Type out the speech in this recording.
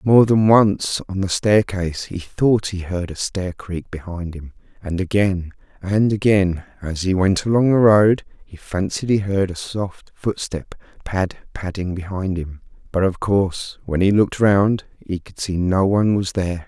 More than once on the staircase he thought he heard a stair creak behind him, and again as he went along the road he fancied he heard a soft footstep padding behind him. But of course when he looked round he could see no one was there.